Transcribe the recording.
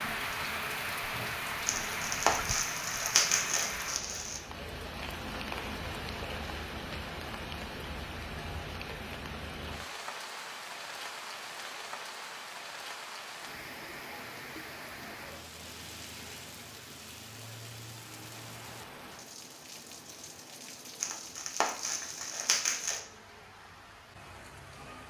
(no speech)